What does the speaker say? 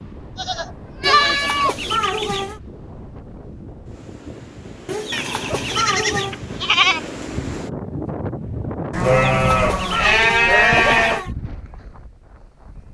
(no speech)